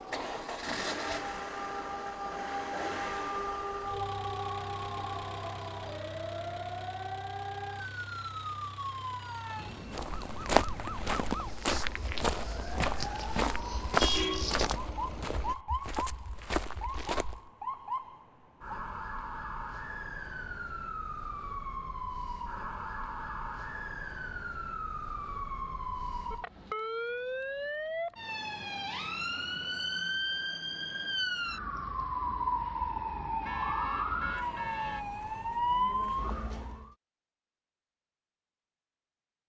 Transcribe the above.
(no speech)